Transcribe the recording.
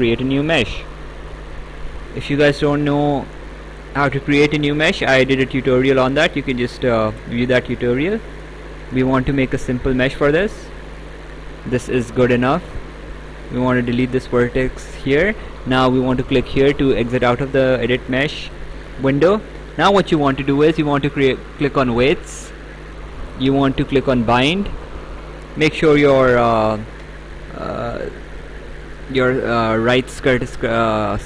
create a new mesh. If you guys don't know how to create a new mesh, I did a tutorial on that. You can just view that tutorial. We want to make a simple mesh for this. This is good enough. We want to delete this vertex here. Now we want to click here to exit out of the edit mesh window. Now what you want to do is you want to click on weights. You want to click on bind. Make sure your right skirt is